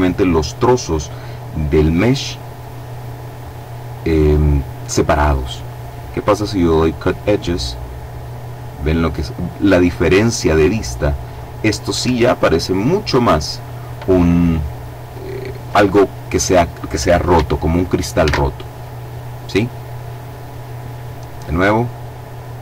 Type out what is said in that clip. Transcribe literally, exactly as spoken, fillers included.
los trozos del mesh eh, separados. ¿Qué pasa si yo doy cut edges? Ven lo que es la diferencia de vista. Esto sí ya parece mucho más un eh, algo que sea que sea roto, como un cristal roto, ¿sí? De nuevo.